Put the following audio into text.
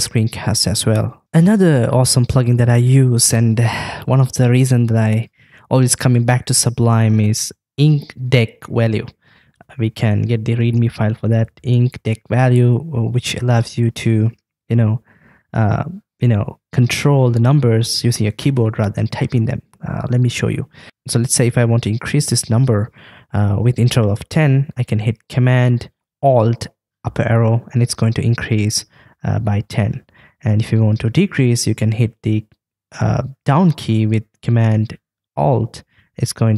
screencasts as well. Another awesome plugin that I use, and one of the reasons that I always coming back to Sublime, is ink deck value. We can get the README file for that ink deck value, which allows you to control the numbers using your keyboard rather than typing them. Let me show you. So let's say if I want to increase this number with interval of 10, I can hit Command Alt upper arrow and it's going to increase by 10. And if you want to decrease, you can hit the down key with Command Alt. It's going